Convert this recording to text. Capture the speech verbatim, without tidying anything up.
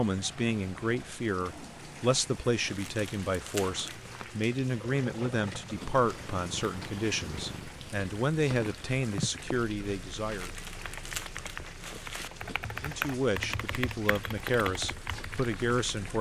Romans, being in great fear, lest the place should be taken by force, made an agreement with them to depart upon certain conditions. And when they had obtained the security they desired, into which the people of Machaerus put a garrison for